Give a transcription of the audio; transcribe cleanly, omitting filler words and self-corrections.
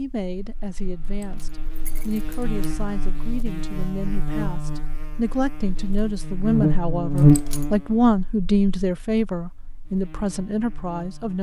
he made as he advanced many courteous signs of greeting to the men who passed, neglecting to notice the women, however, like one who deemed their favor in the present enterprise of no